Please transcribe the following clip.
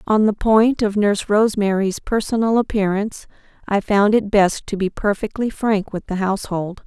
On the point of Nurse Rosemary's personal appearance, I found it best to be perfectly frank with the household.